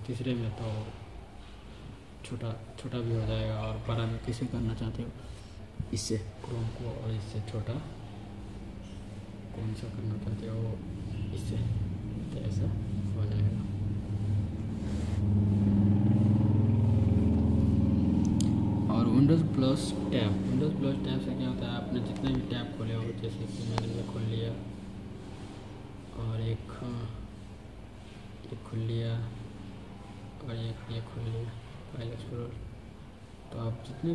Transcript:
तीसरे में तो छोटा भी हो जाएगा। और बड़ा में कैसे करना चाहते हो, इससे क्रोम को और इससे छोटा कौन सा करना चाहते हो, इससे तो ऐसा हो जाएगा। और विंडोज़ प्लस टैब से क्या होता है, आपने जितने भी टैब खोले हो, जैसे कि मैंने खोल लिया और एक खोल लिया और ये खोल लिया फाइल एक्सप्लोरर, तो आप जितने